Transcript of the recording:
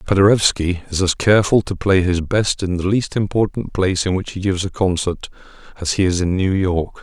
Paderewski is as careful to play his best in the least important place in which he gives a concert as he is in New York.